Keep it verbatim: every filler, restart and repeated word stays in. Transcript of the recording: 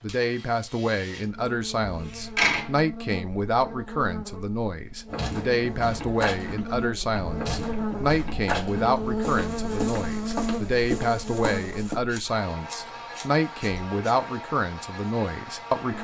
The day passed away in utter silence. Night came without recurrence of the noise. The day passed away in utter silence. Night came without recurrence of the noise. The day passed away in utter silence. Night came without recurrence of the noise.